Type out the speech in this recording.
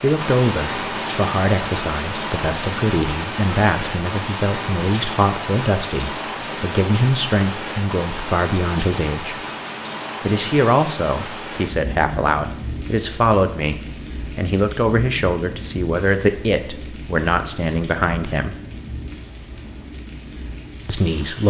He looked over to a hard exercise, the best of good eating, and baths can never be felt in the least hot or dusty, had given him strength and growth far beyond his age. "It is here also," he said half aloud. "It has followed me," and he looked over his shoulder to see whether the "it" were not standing behind him. His knees